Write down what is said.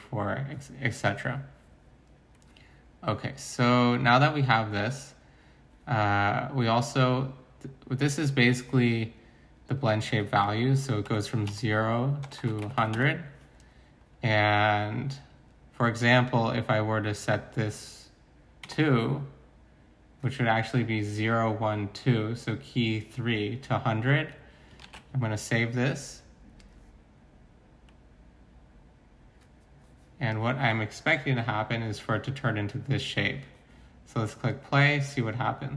or etc. Okay, so now that we have this, we also, this is basically the blend shape value. So it goes from 0 to 100. And for example, if I were to set this to, which would actually be 0, 1, 2, so key 3 to 100, I'm going to save this. And what I'm expecting to happen is for it to turn into this shape. So let's click play, see what happens.